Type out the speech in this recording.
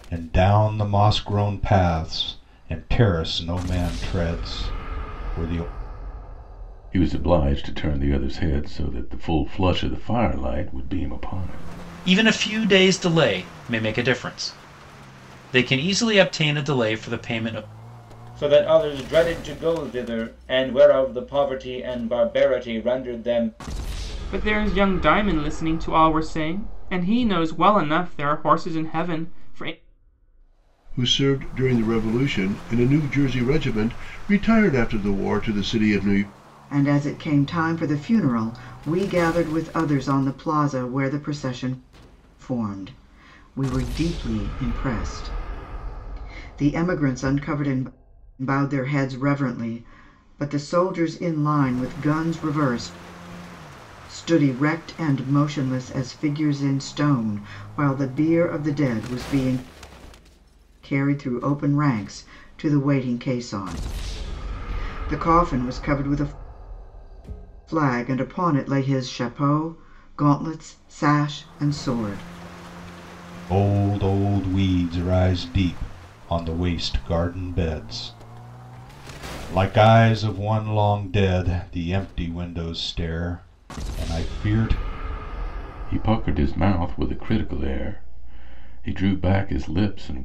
And down the moss-grown paths and terrace no man treads, where the... He was obliged to turn the other's head so that the full flush of the firelight would beam upon it. Even a few days' delay may make a difference. They can easily obtain a delay for the payment of... So that others dreaded to go thither, and whereof the poverty and barbarity rendered them... But there is young Diamond listening to all we're saying, and he knows well enough there are horses in heaven for... Who served during the Revolution in a New Jersey regiment, retired after the war to the city of New York. And as it came time for the funeral, we gathered with others on the plaza where the procession formed. We were deeply impressed. The emigrants uncovered and bowed their heads reverently, but the soldiers in line with guns reversed stood erect and motionless as figures in stone, while the bier of the dead was being carried through open ranks to the waiting caisson. The coffin was covered with a flag, and upon it lay his chapeau, gauntlets, sash, and sword. Old weeds rise deep on the waste garden beds. Like eyes of one long dead, the empty windows stare, and I feared... He puckered his mouth with a critical air. He drew back his lips and